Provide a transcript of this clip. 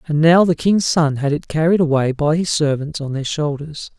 And now the king's son had it carried away by his servants on their shoulders.